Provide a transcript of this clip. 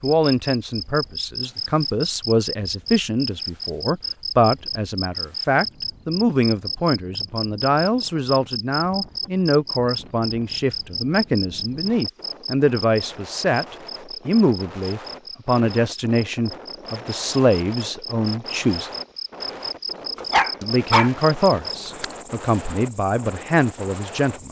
To all intents and purposes, the compass was as efficient as before, but, as a matter of fact, the moving of the pointers upon the dials resulted now in no corresponding shift of the mechanism beneath, and the device was set, immovably, upon a destination of the slave's own choosing. Presently came Carthoris, accompanied by but a handful of his gentlemen.